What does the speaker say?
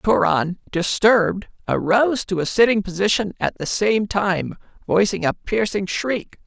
Turan, disturbed, arose to a sitting position at the same time, voicing a piercing shriek.